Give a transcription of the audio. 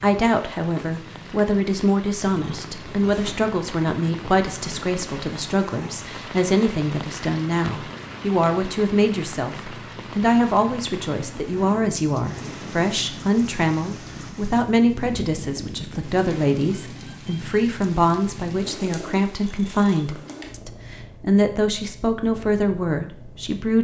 I doubt, however, whether it is more dishonest, and whether struggles were not made quite as disgraceful to the strugglers as anything that is done now. You are what you have made yourself, and I have always rejoiced that you are as you are, fresh, untrammeled, without many prejudices which afflict other ladies, and free from bonds by which they are cramped and confined. And that though she spoke no further word, she brewed